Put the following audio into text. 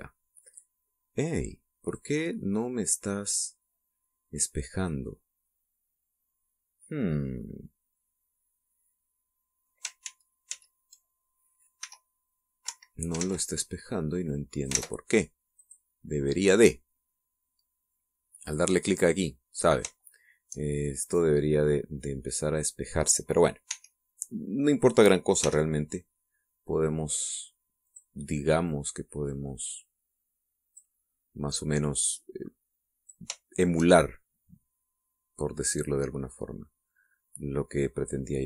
Hey, ¿por qué no me estás espejando? No lo está espejando y no entiendo por qué. Debería de. Al darle clic aquí, ¿sabe? Esto debería de empezar a espejarse. Pero bueno, no importa gran cosa realmente. Podemos, digamos que podemos más o menos emular, por decirlo de alguna forma, lo que pretendía